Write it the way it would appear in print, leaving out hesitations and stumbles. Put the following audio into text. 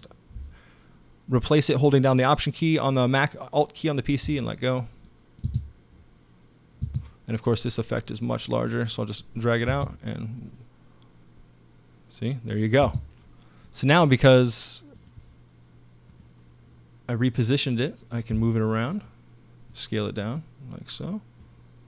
replace it holding down the Option key on the Mac, Alt key on the PC, and let go. And of course this effect is much larger, so I'll just drag it out and see, there you go. So now because I repositioned it, I can move it around, scale it down like so.